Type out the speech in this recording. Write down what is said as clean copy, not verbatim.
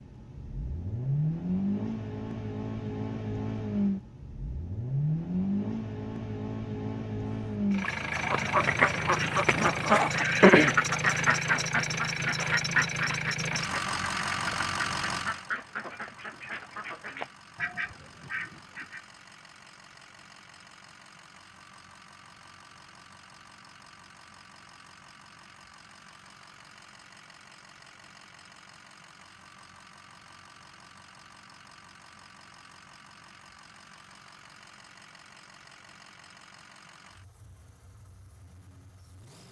(no speech)